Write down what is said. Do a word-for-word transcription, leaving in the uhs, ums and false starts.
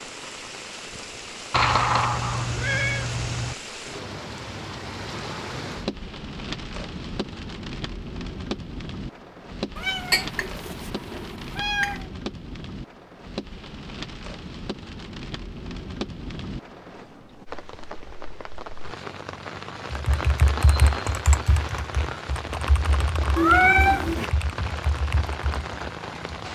(no speech)